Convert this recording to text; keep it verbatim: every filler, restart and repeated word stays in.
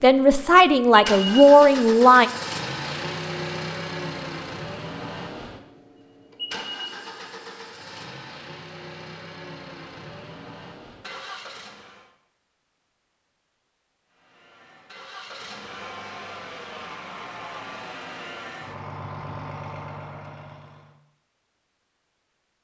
then reciting like a roaring lion.